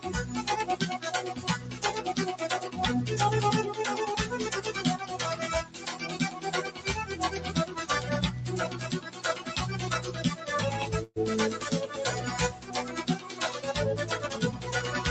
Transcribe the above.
(no speech)